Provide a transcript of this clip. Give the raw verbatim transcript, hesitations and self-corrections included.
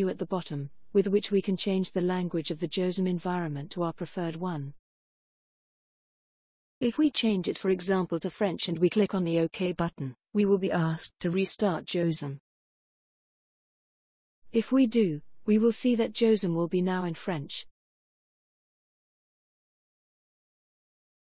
at the bottom, with which we can change the language of the JOSM environment to our preferred one. If we change it for example to French and we click on the OK button, we will be asked to restart JOSM. If we do, we will see that JOSM will be now in French.